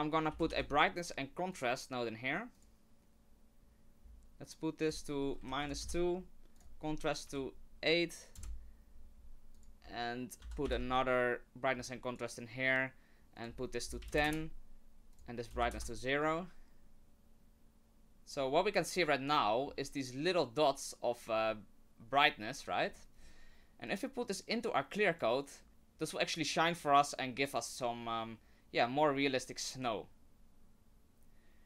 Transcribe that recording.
I'm gonna put a brightness and contrast node in here. Let's put this to -2, contrast to 8, and put another brightness and contrast in here, and put this to 10, and this brightness to 0. So what we can see right now is these little dots of brightness, right? And if we put this into our clear code, this will actually shine for us and give us some more realistic snow.